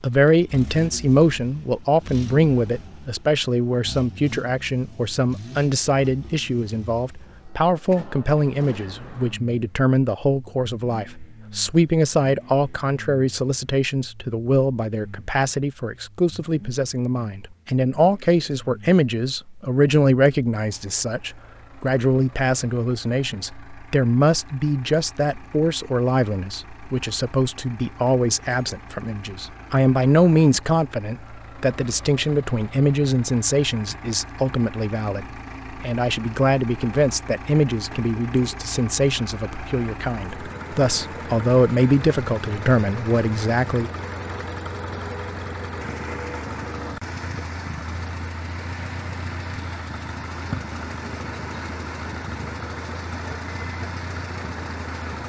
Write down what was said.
A very intense emotion will often bring with it, especially where some future action or some undecided issue is involved, powerful, compelling images which may determine the whole course of life, sweeping aside all contrary solicitations to the will by their capacity for exclusively possessing the mind. And in all cases where images, originally recognized as such, gradually pass into hallucinations, there must be just that force or liveliness, which is supposed to be always absent from images. I am by no means confident that the distinction between images and sensations is ultimately valid, and I should be glad to be convinced that images can be reduced to sensations of a peculiar kind. Thus, although it may be difficult to determine what exactly